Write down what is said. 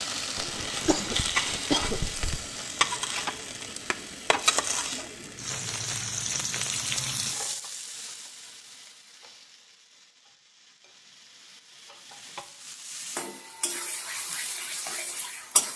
(no speech)